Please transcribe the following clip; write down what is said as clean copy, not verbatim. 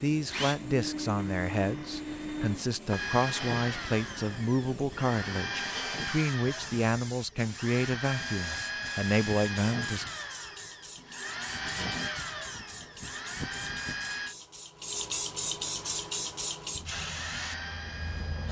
These flat discs on their heads consist of crosswise plates of movable cartilage, between which the animals can create a vacuum, enabling them to